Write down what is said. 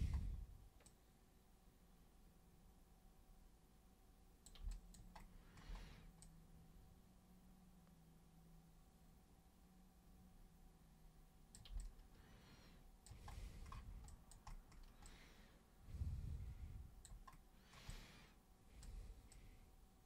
(no speech)